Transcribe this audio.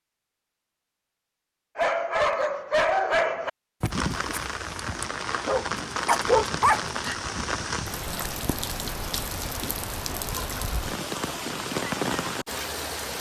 (no speech)